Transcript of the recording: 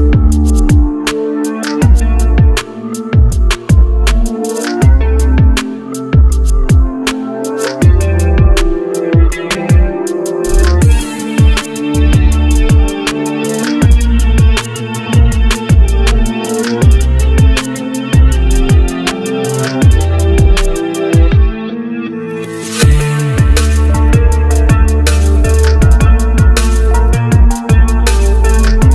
(no speech)